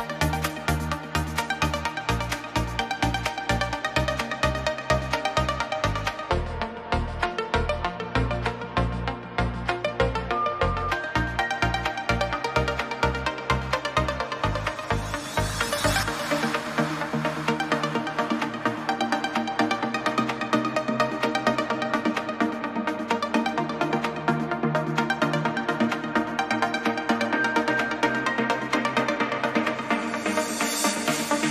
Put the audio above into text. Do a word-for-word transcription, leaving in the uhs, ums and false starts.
(no speech)